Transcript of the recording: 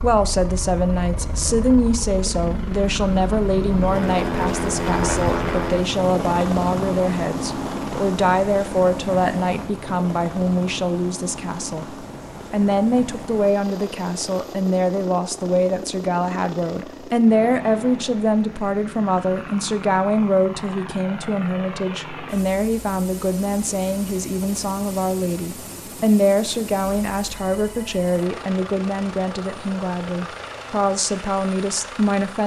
"Well," said the 7 knights, "sithen ye say so, there shall never lady nor knight pass this castle, but they shall abide maugre their heads, or die therefore till that night be come by whom we shall lose this castle." And then they took the way under the castle, and there they lost the way that Sir Galahad rode. And there everych of them departed from other, and Sir Gawain rode till he came to an hermitage, and there he found the good man saying his evensong of Our Lady. And there Sir Gawain asked hardware for charity, and the good man granted it him gladly. "Pause," said Palomides, "mine offence